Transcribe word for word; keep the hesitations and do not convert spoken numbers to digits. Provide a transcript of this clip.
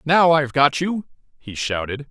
"Now I've got you!" he shouted.